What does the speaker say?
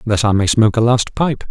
that I may smoke a last pipe.